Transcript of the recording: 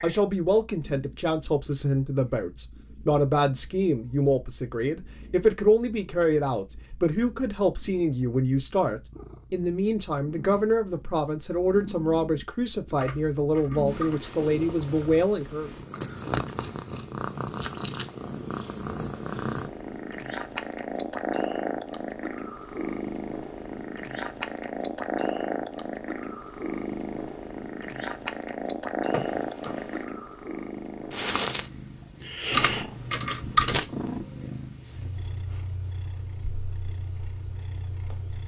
I shall be well content if chance helps us into the boat. Not a bad scheme, Eumolpus agreed, if it could only be carried out, but who could help seeing you when you start? In the meantime, the governor of the province had ordered some robbers crucified near the little vault in which the lady was bewailing her.